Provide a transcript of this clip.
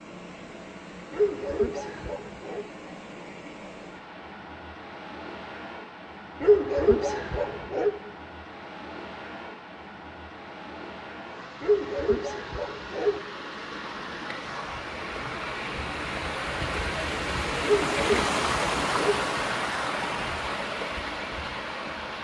Oops. Oops. Oops.